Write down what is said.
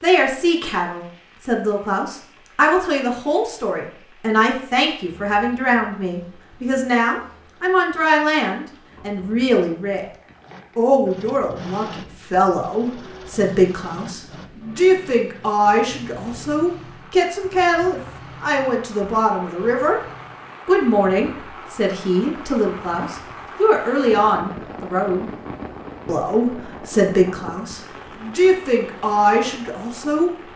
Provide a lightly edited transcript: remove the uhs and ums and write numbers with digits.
"They are sea cattle," said Little Klaus. "I will tell you the whole story, and I thank you for having drowned me, because now I'm on dry land and really rich." "Oh, you're a lucky fellow," said Big Klaus. "Do you think I should also get some cattle if I went to the bottom of the river?" "Good morning," said he to Little Klaus. "You are early on the road." "Hello," said Big Klaus. "Do you think I should also